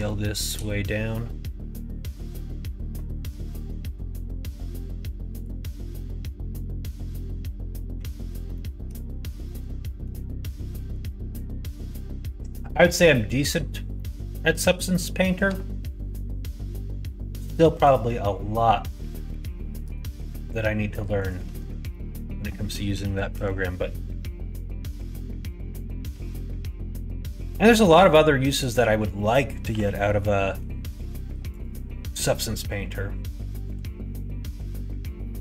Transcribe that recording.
nail this way down. I would say I'm decent at Substance Painter. Still probably a lot that I need to learn when it comes to using that program, but and there's a lot of other uses that I would like to get out of a Substance Painter.